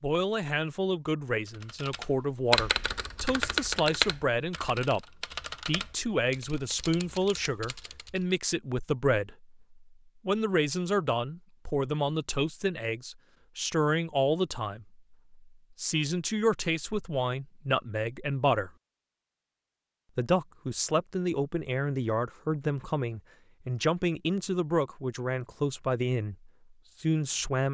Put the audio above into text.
Boil a handful of good raisins in a quart of water. Toast a slice of bread and cut it up. Beat 2 eggs with a spoonful of sugar and mix it with the bread. When the raisins are done, pour them on the toast and eggs, stirring all the time. Season to your taste with wine, nutmeg, and butter. The duck, who slept in the open air in the yard, heard them coming, and jumping into the brook which ran close by the inn, soon swam